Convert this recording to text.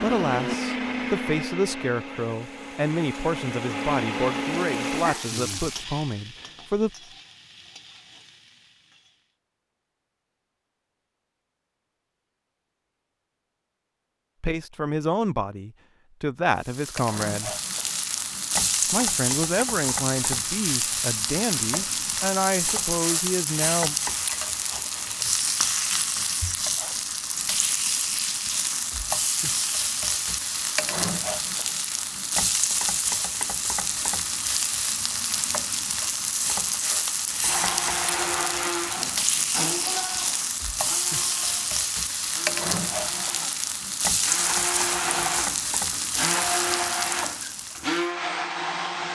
But alas, the face of the Scarecrow and many portions of his body bore great blotches of foot pomade, for the paste from his own body to that of his comrade. My friend was ever inclined to be a dandy, and I suppose he is now